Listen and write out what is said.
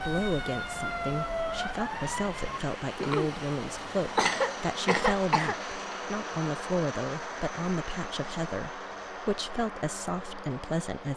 blow against something, she thought herself it felt like the old woman's cloak, that she fell back, not on the floor though, but on the patch of heather, which felt as soft and pleasant as